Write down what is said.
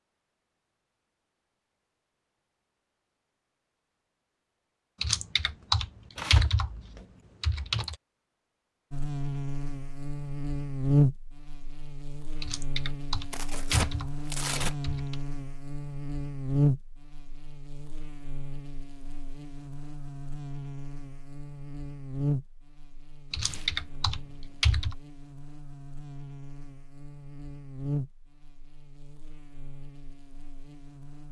(no speech)